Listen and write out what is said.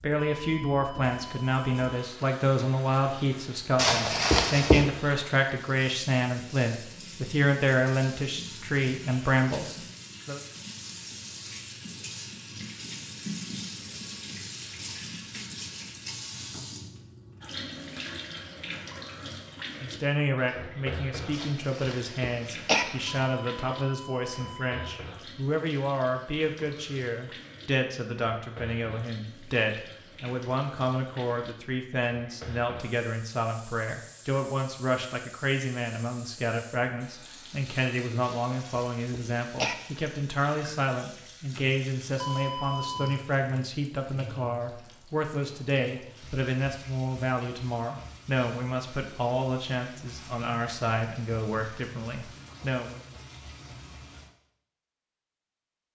Barely a few dwarf plants could now be noticed, like those on the wild heaths of Scotland; then came the first tract of grayish sand and flint, with here and there a lentisk tree and brambles. Standing erect, making a speaking trumpet of his hands, he shouted at the top of his voice in French: "Whoever you are, be of good cheer!" "Dead!" said the doctor, bending over him, "dead!" And with one common accord the three friends knelt together in silent prayer. Joe at once rushed like a crazy man among the scattered fragments, and Kennedy was not long in following his example. He kept entirely silent, and gazed incessantly upon the stony fragments heaped up in the car, worthless to day, but of inestimable value to morrow. No, we must put all the chances on our side and go to work differently. No.